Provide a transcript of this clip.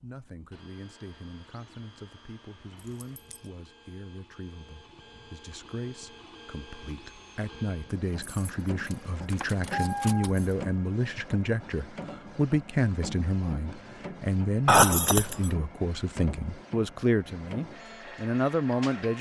Nothing could reinstate him in the confidence of the people. His ruin was irretrievable, his disgrace complete. At night, the day's contribution of detraction, innuendo, and malicious conjecture would be canvassed in her mind, and then she would drift into a course of thinking. It was clear to me. In another moment,